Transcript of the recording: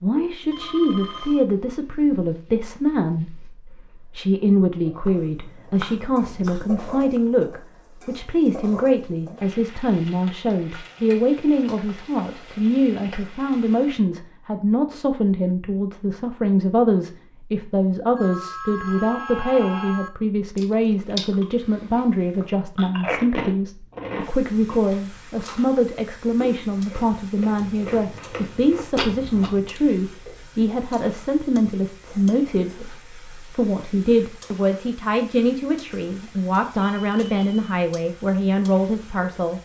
Why should she have feared the disapproval of this man? She inwardly queried, as she cast him a confiding look, which pleased him greatly, as his tone now showed. The awakening of his heart to new and profound emotions had not softened him towards the sufferings of others, if those others stood without the pale he had previously raised as the legitimate boundary of a just man's sympathies. A quick recoil, a smothered exclamation on the part of the man he addressed. If these suppositions were true, he had had a sentimentalist's motive for what he did. He tied Ginny to a tree and walked on around a bend in the highway, where he unrolled his parcel.